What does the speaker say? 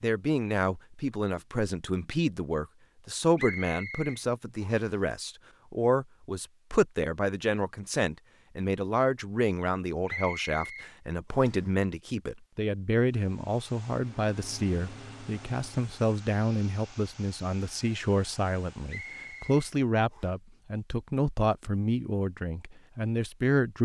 There being now people enough present to impede the work, the sobered man put himself at the head of the rest, or was put there by the general consent, and made a large ring round the old hell-shaft, and appointed men to keep it. They had buried him also hard by the seer. They cast themselves down in helplessness on the seashore silently, closely wrapped up, and took no thought for meat or drink, and their spirit drew